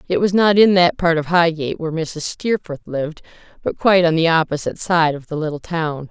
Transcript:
It was not in that part of Highgate where Mrs. Steerforth lived, but quite on the opposite side of the little town.